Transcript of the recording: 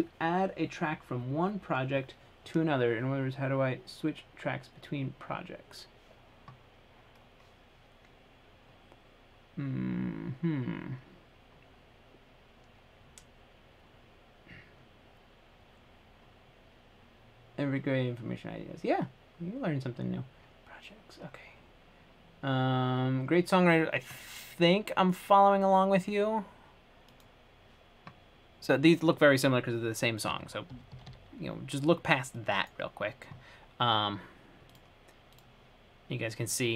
add a track from one project to another. In other words, how do I switch tracks between projects? Every great information ideas. Yeah, you learn something new. Projects, okay. Great songwriter. I think I'm following along with you. So these look very similar because they're the same song. So, you know, just look past that real quick. You guys can see